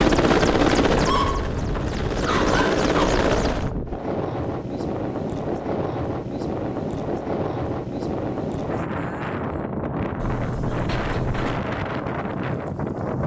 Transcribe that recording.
(no speech)